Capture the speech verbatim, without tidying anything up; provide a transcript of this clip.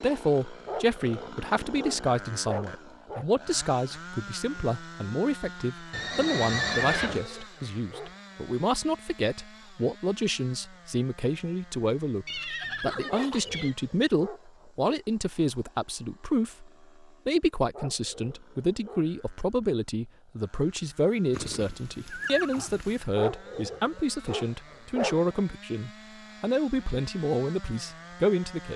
Therefore, Geoffrey would have to be disguised in some way, and what disguise could be simpler and more effective than the one that I suggest is used? But we must not forget what logicians seem occasionally to overlook, that the undistributed middle, while it interferes with absolute proof, may be quite consistent with a degree of probability that approaches very near to certainty. The evidence that we have heard is amply sufficient to ensure a conviction, and there will be plenty more when the police go into the case.